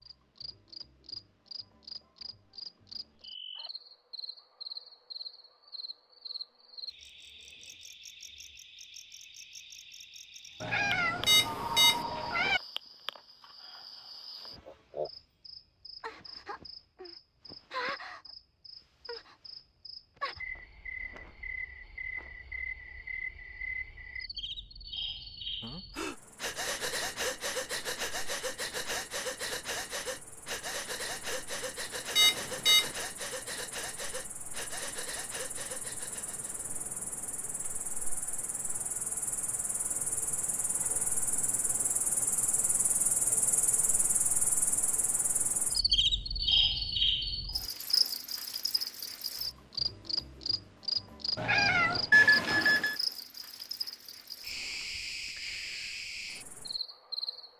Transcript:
(no speech)